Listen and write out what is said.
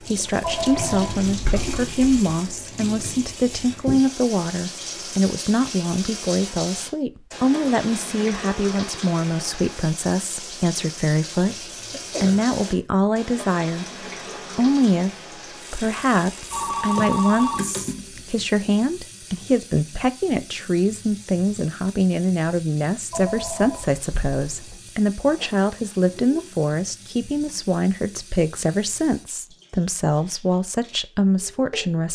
He stretched himself on the thick perfumed moss and listened to the tinkling of the water, and it was not long before he fell asleep. "Only let me see you happy once more, most sweet princess," answered Fairyfoot, "and that will be all I desire. Only if, perhaps, I might once kiss your hand." "And he has been pecking at trees and things and hopping in and out of nests ever since, I suppose. And the poor child has lived in the forest, keeping the swineherd's pigs ever since themselves, while such a misfortune